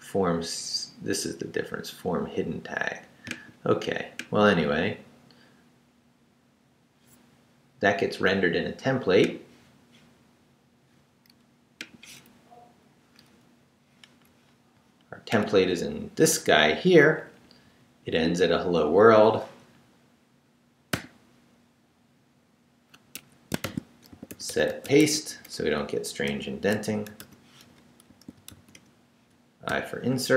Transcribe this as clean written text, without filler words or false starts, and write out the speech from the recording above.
forms, this is the difference, form hidden tag. Okay, well anyway, that gets rendered in a template. Our template is in this guy here. It ends at a hello world. Set paste so we don't get strange indenting. I for insert.